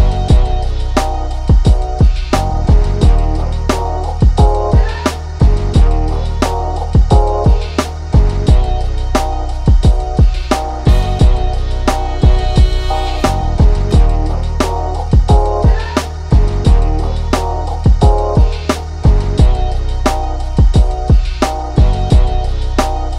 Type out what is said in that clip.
(no speech)